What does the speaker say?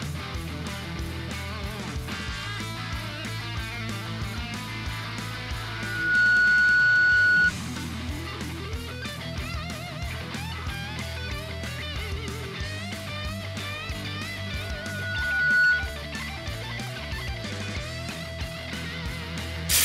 (no speech)